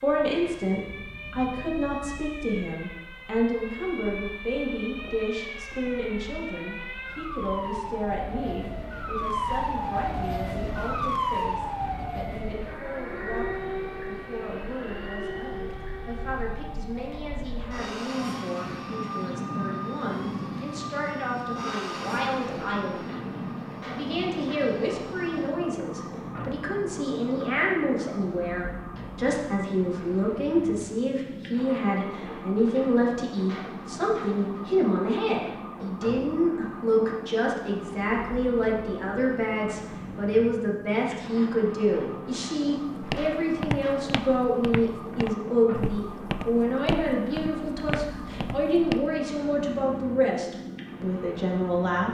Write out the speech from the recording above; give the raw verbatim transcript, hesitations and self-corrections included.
For an instant, I could not speak to him, and encumbered with baby, dish, spoon, and children, he could only stare at me with a sudden brightening of the altered face that needed full walking before a word was uttered. My father picked as many as he had room for, which was thirty-one, and started off to find Wild Island. He began to hear whispery noises, but he couldn't see any animals anywhere. Just as he was looking to see if he had anything left to eat, something hit him on the head. It didn't look just exactly like the other bags, but it was the best he could do. You see, everything else about me is ugly, but when I had a beautiful tusk, I didn't worry so much about the rest. With a general laugh,